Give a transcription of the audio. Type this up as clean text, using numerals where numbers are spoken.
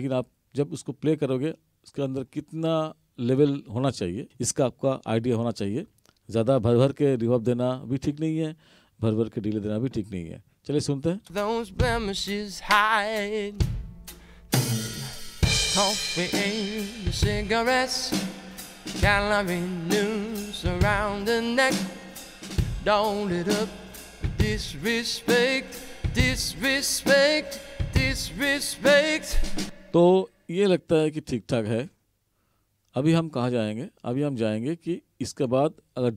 लेकिन आप जब उसको प्ले करोगे उसके अंदर कितना लेवल होना चाहिए इसका आपका आइडिया होना चाहिए। ज़्यादा भर भर के रिवर्ब देना भी ठीक नहीं है, भर भर के डिले देना भी ठीक नहीं है। चलिए सुनते हैं। Those blemishes hide coffee, cigarettes, calorie news around the neck. Don't it up, disrespect, disrespect, disrespect. तो ये लगता है कि ठीक ठाक है। अभी हम कहाँ जाएंगे? अभी हम जाएंगे कि इसके बाद अगर